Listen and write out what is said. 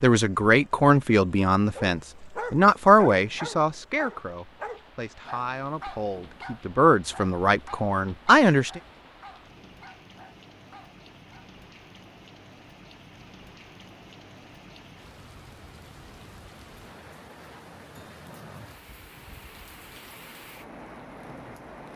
There was a great cornfield beyond the fence, and not far away she saw a scarecrow placed high on a pole to keep the birds from the ripe corn. I understand.